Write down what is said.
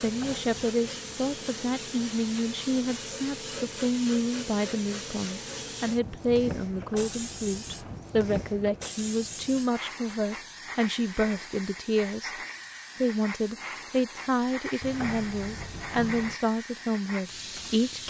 Tanya Shepherdess thought of that evening when she had sat at the full moon by the mill pond, and had played on the golden flute. The recollection was too much for her, and she burst into tears. They tied it in bundles, and then started homeward, each